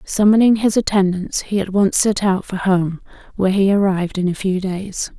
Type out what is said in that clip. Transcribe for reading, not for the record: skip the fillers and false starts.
Summoning his attendants, he at once set out for home, where he arrived in a few days.